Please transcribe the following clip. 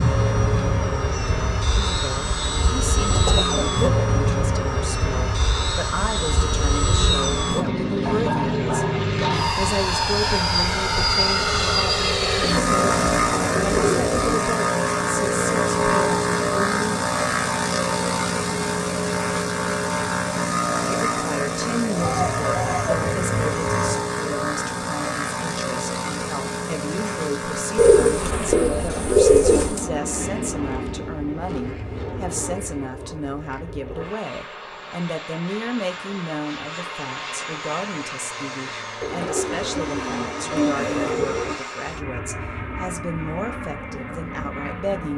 He seemed to take little interest in our school, but I was determined to show what we were worthy of his help. As I was groping to remove the chain from the bottom of the transmitter, I was led into the darkness and see 6 pairs of burning lights. It required 10 years of work before I was able to secure Mr. Conlon's interest and help. It usually proceeded on the principle that persons who possess sense enough to earn money have sense enough to know how to give it away, and that the mere making known of the facts regarding Tuskegee, and especially the facts regarding the work of the graduates, has been more effective than outright begging.